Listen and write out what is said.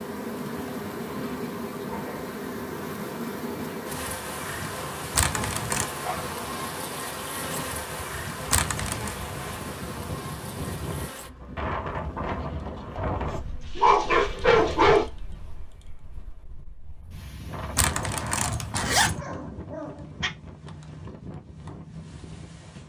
(no speech)